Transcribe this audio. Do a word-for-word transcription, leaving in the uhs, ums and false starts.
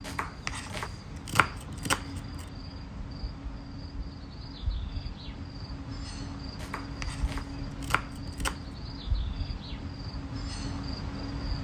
(no speech)